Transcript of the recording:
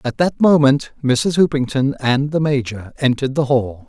At that moment, Mrs. Hoopington and the Major entered the hall.